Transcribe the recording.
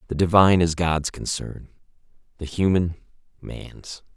The divine is God's concern, the human, man's.